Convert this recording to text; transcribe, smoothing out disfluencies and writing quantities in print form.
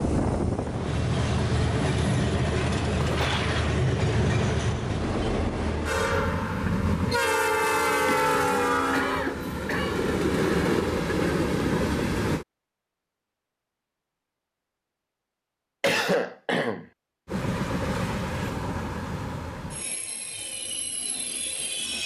(no speech)